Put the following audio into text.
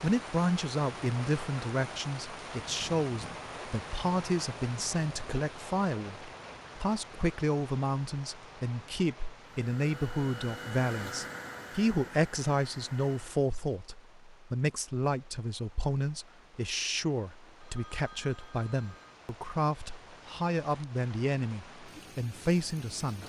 When it branches out in different directions, it shows that parties have been sent to collect firewood, pass quickly over mountains, and keep in the neighborhood of valleys. He who exercises no forethought, but makes light of his opponents, is sure to be captured by them. A craft higher up than the enemy and facing the sun,